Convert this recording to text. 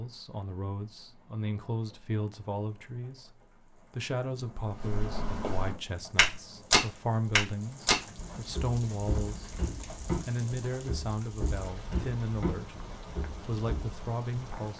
on the roads, on the enclosed fields of olive trees, the shadows of poplars, of wide chestnuts, of farm buildings, of stone walls, and in midair the sound of a bell, thin and alert, was like the throbbing pulse